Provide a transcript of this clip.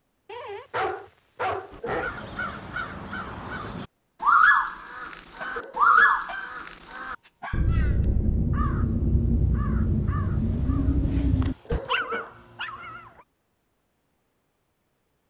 (no speech)